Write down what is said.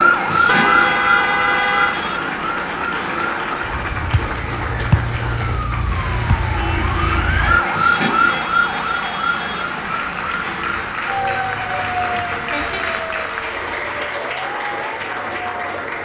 (no speech)